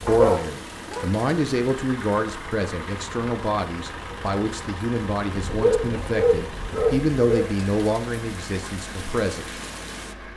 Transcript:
Corollary. The mind is able to regard as present external bodies by which the human body has once been affected, even though they be no longer in existence or present.